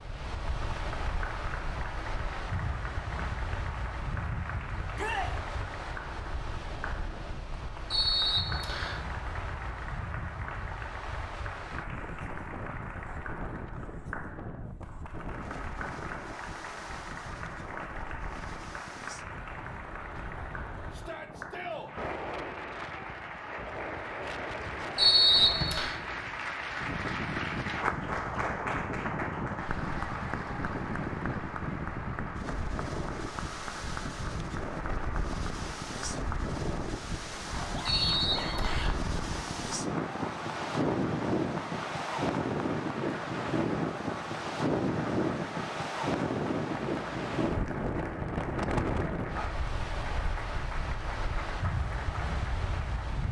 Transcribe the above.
(no speech)